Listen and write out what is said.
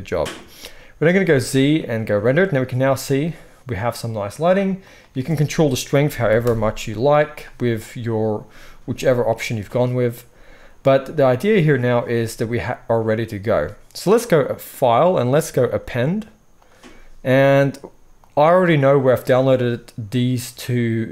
Good job. We're then going to go Z and go render it. Now we can now see we have some nice lighting. You can control the strength however much you like with your whichever option you've gone with. But the idea here now is that we are ready to go. So let's go File and let's go Append. And I already know where I've downloaded these two